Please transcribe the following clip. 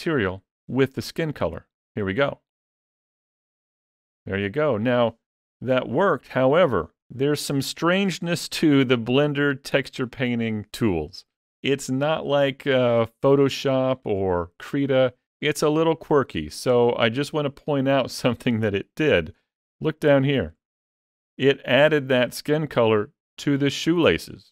material with the skin color. Here we go. There you go. Now, that worked. However, there's some strangeness to the Blender texture painting tools. It's not like Photoshop or Krita. It's a little quirky. So I just want to point out something that it did. Look down here. It added that skin color to the shoelaces.